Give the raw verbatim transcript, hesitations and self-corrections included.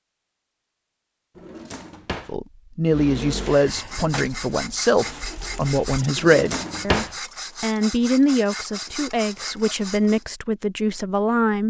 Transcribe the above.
For nearly as useful as pondering for oneself on what one has read. And beat in the yolks of two eggs which have been mixed with the juice of a lime.